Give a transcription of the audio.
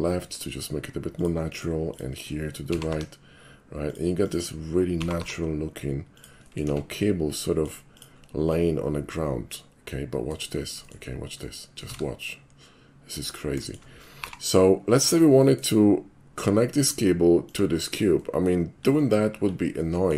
left to just make it a bit more natural, and here to the right, right? And you get this really natural looking, you know, cable sort of laying on the ground. Okay, but watch this. Okay, watch this. Just watch. This is crazy. So let's say we wanted to connect this cable to this cube. I mean, doing that would be annoying.